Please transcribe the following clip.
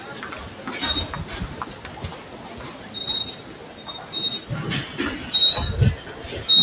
(no speech)